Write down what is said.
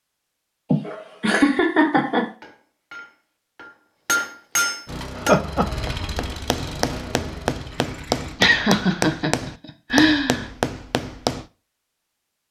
(no speech)